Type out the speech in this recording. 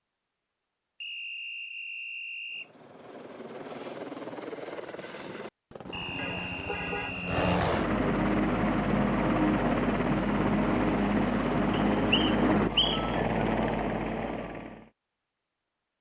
(no speech)